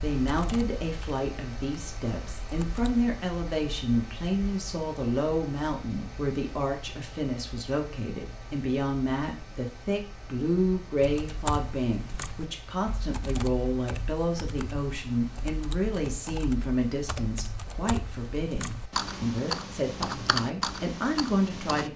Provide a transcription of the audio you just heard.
They mounted a flight of these steps, and from their elevation plainly saw the low mountain where the Arch of Phinis was located, and beyond that the thick blue-grey fog bank, which constantly rolled like billows of the ocean, and really seemed from a distance quite forbidding. "Here," said Button-Bright, "and I'm going to try to